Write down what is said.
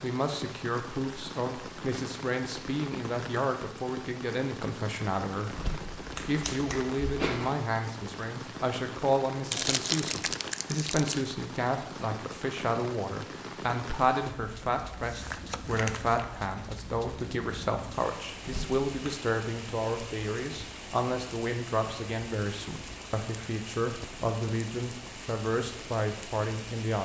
We must secure proofs of Mrs. Wren's being in that yard before we can get any confession out of her. If you will leave it in my hands, Miss Wren, I shall call on Mrs. Bensusan." Mrs. Bensusan gasped like a fish out of water, and patted her fat breast with her fat hand as though to give herself courage. "This will be disturbing to our theories, unless the wind drops again very soon." A feature of the region traversed by parting in the autumn.